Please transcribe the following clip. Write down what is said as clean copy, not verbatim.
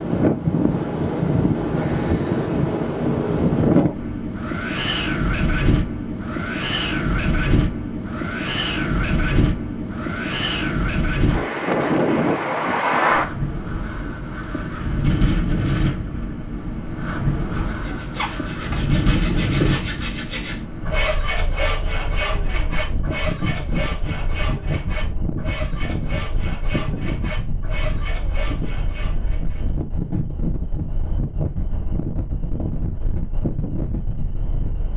(no speech)